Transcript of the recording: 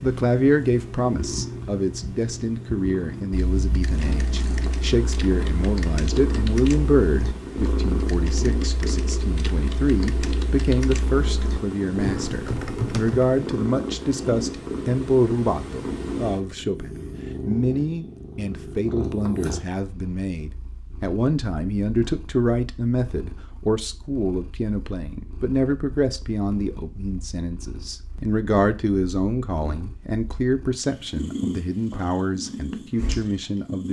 The clavier gave promise of its destined career in the Elizabethan age. Shakespeare immortalized it, and William Byrd, 1546 to 1623, became the first clavier master, in regard to the much-discussed tempo rubato of Chopin. Many and fatal blunders have been made. At one time, he undertook to write a method or school of piano playing, but never progressed beyond the opening sentences. In regard to his own calling and clear perception of the hidden powers and future mission of the